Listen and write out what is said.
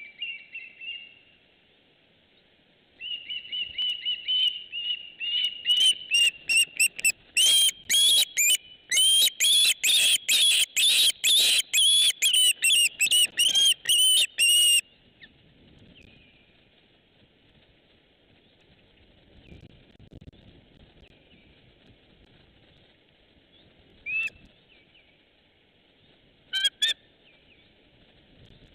(no speech)